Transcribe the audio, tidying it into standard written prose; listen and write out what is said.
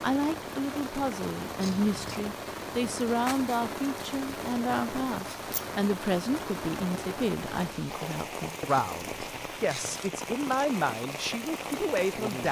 I like a little puzzle and mystery. They surround our future and our past, and the present would be insipid, I think, without them. Round. Yes, it's in my mind she will put away from